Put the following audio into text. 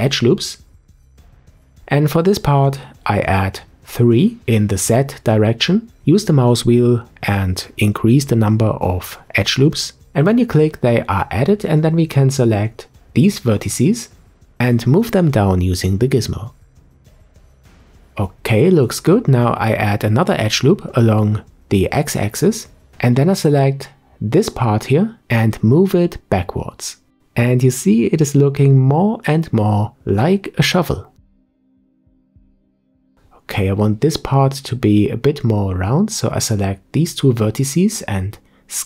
edge loops. And for this part, I add 3 in the Z direction, use the mouse wheel and increase the number of edge loops. And when you click, they are added, and then we can select these vertices and move them down using the gizmo. Okay, looks good. Now I add another edge loop along the x-axis, and then I select this part here and move it backwards. And you see it is looking more and more like a shovel. Okay, I want this part to be a bit more round, so I select these 2 vertices and